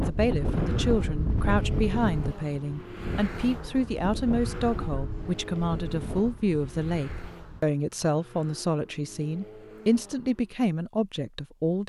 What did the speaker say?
The bailiff and the children crouched behind the paling and peeped through the outermost dog hole, which commanded a full view of the lake. Showing itself on the solitary scene, instantly became an object of all